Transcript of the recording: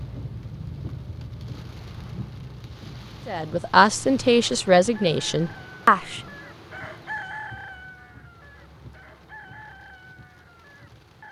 Said with ostentatious resignation, "Ash."